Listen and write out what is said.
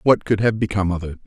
What could have become of it?